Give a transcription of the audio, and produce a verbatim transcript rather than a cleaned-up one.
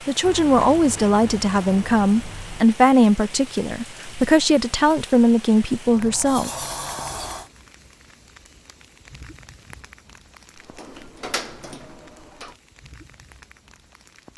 The children were always delighted to have him come, and Fanny in particular, because she had a talent for mimicking people herself.